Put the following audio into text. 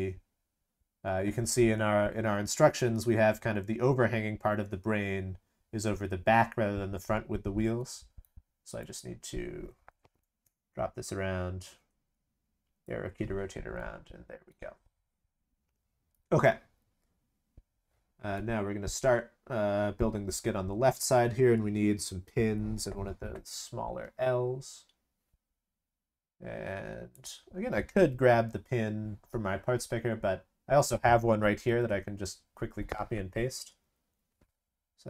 you can see in our instructions, we have kind of the overhanging part of the brain is over the back rather than the front with the wheels. So I just need to drop this around, arrow key to rotate around, and there we go. Okay. Now we're going to start building the skid on the left side here, and we need some pins and one of those smaller L's. And again, I could grab the pin from my parts picker, but I also have one right here that I can just quickly copy and paste. So